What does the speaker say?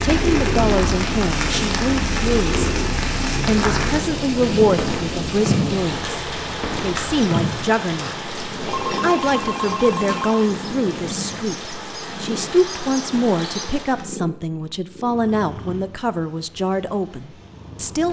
Taking the bellows in hand, she blew furiously, and was presently rewarded with a brisk blaze. They seemed like juggernauts. I'd like to forbid their going through this street. She stooped once more to pick up something which had fallen out when the cover was jarred open. Still